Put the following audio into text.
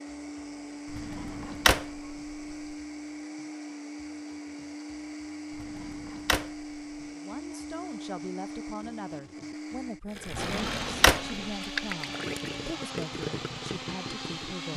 One stone shall be left upon another. When the princess heard this, she began to cry. It was no good. She had to keep her word.